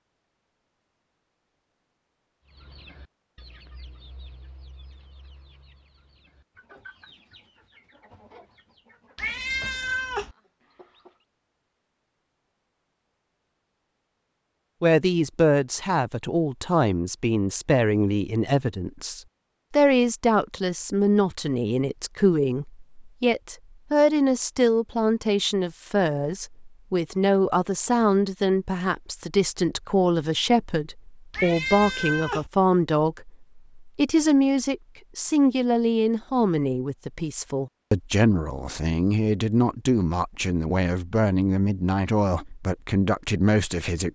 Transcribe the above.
where these birds have at all times been sparingly in evidence. There is doubtless monotony in its cooing, yet heard in a still plantation of firs, with no other sound than perhaps the distant call of a shepherd or barking of a farm dog, it is a music singularly in harmony with the peaceful. The general thing, he did not do much in the way of burning the midnight oil, but conducted most of his